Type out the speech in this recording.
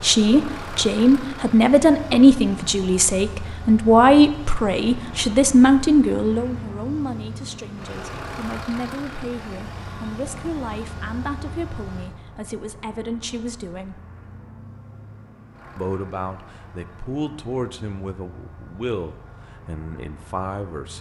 She, Jane, had never done anything for Julie's sake, and why, pray, should this mountain girl loan her own money to strangers who might never repay her, and risk her life and that of her pony, as it was evident she was doing? Boat about, they pulled towards him with a will, and in 5 or